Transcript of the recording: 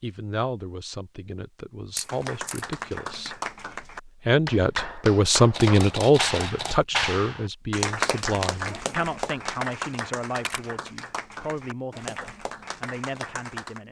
Even now there was something in it that was almost ridiculous. And yet there was something in it also that touched her as being sublime. I cannot think how my feelings are alive towards you, probably more than ever, and they never can be diminished.